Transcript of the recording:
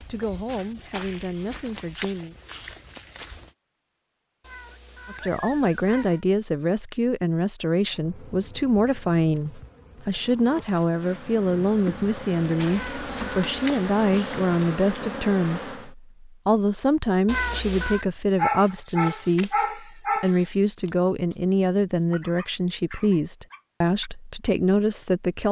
to go home, having done nothing for Jamie. After all my grand ideas of rescue and restoration was too mortifying. I should not, however, feel alone with Missy under me, for she and I were on the best of terms. Although sometimes she would take a fit of obstinacy and refuse to go in any other than the direction she pleased, to take notice that the